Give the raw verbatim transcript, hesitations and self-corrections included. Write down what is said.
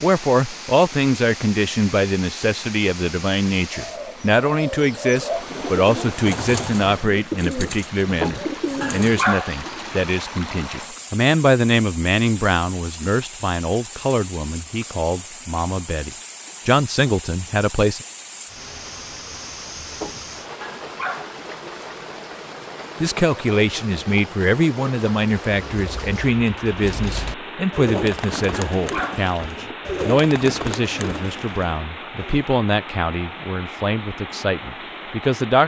Wherefore, all things are conditioned by the necessity of the divine nature, not only to exist, but also to exist and operate in a particular manner. And there is nothing that is contingent. A man by the name of Manning Brown was nursed by an old colored woman he called Mama Betty. John Singleton had a place. This calculation is made for every one of the minor factors entering into the business and for the business as a whole. Challenge. Knowing the disposition of Mister Brown, the people in that county were inflamed with excitement because the doctor